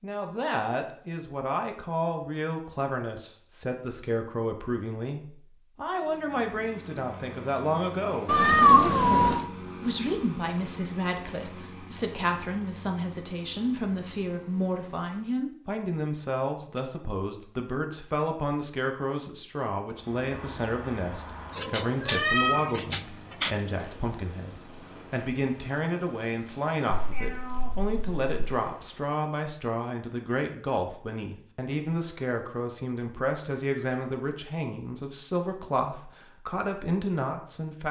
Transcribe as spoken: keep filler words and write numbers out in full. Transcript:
"Now that is what I call real cleverness," said the Scarecrow approvingly. "I wonder my brains did not think of that long ago." "The letter was written by Missus Radcliffe," said Catherine with some hesitation, from the fear of mortifying him. Finding themselves thus opposed, the birds fell upon the Scarecrow's straw which lay at the center of the nest, covering Tip and the Woggle Bug and Jack's Pumpkinhead, and began tearing it away and flying off with it, only to let it drop straw by straw into the great gulf beneath. And even the Scarecrow seemed impressed as he examined the rich hangings of silver cloth caught up into knots and fastened